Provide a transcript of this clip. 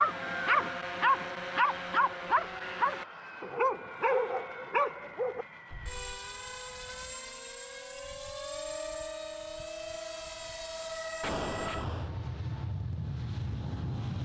(no speech)